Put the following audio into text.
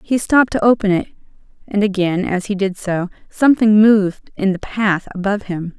He stopped to open it, and again, as he did so, something moved in the path above him.